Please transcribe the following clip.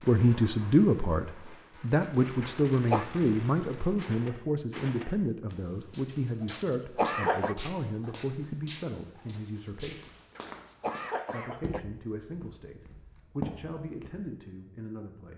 Were he to subdue a part, that which would still remain free might oppose him with forces independent of those which he had usurped and overpower him before he could be settled in his usurpation. Application to a single state, which shall be attended to in another place.